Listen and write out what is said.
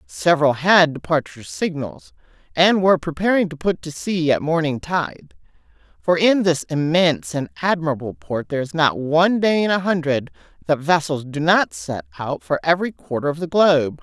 Several had departure signals and were preparing to put to sea at morning tide. For in this immense and admirable port there is not 1 day in 100 that vessels do not set out for every quarter of the globe,